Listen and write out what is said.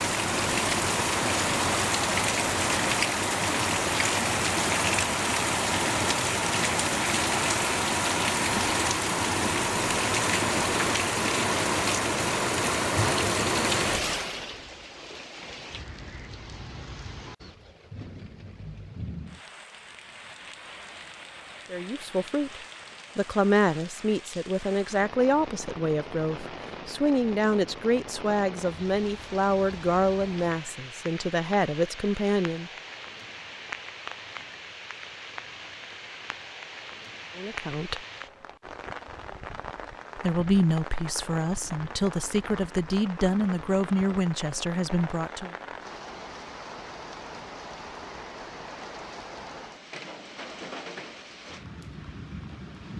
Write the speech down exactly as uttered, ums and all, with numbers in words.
They're useful fruit. The clematis meets it with an exactly opposite way of growth, swinging down its great swags of many-flowered garland masses into the head of its companion. An account. There will be no peace for us until the secret of the deed done in the grove near Winchester has been brought to us.